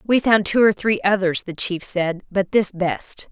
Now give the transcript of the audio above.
"We found 2 or 3 others," the chief said, "but this best."